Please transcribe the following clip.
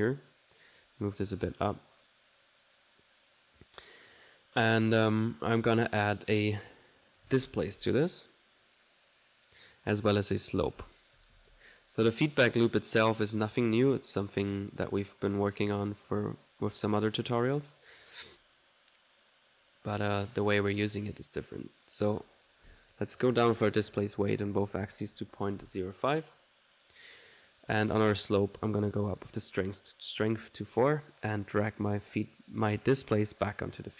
here. Move this a bit up. And I'm gonna add a displace to this, as well as a slope. So the feedback loop itself is nothing new. It's something that we've been working on with some other tutorials. But the way we're using it is different. So let's go down for a displace weight on both axes to 0.05. And on our slope, I'm going to go up with the strength to 4 and drag my displace back onto the